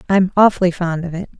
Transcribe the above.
I'm awfully fond of it.